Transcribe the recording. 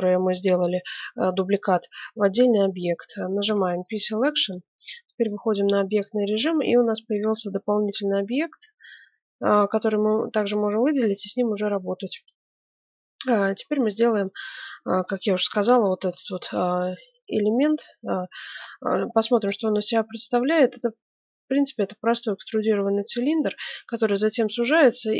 которые мы сделали, дубликат, в отдельный объект. Нажимаем P-Selection. Теперь выходим на объектный режим, и у нас появился дополнительный объект, который мы также можем выделить и с ним уже работать. Теперь мы сделаем, как я уже сказала, вот этот вот элемент. Посмотрим, что он из себя представляет. В принципе, это простой экструдированный цилиндр, который затем сужается